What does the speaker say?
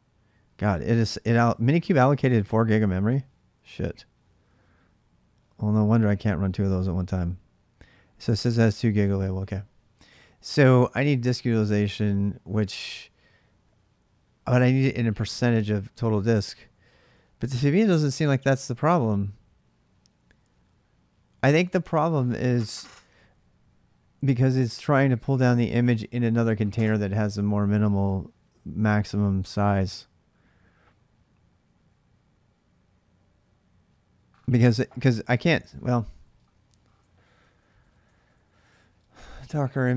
God, Minikube allocated 4 gig of memory? Shit. Well, no wonder I can't run 2 of those at one time. So it says it has 2 gig available. Okay. So I need disk utilization, but I need it in a percentage of total disk. But to me, it doesn't seem like that's the problem. I think the problem is because it's trying to pull down the image in another container that has a more minimal maximum size. Because I can't, well, darker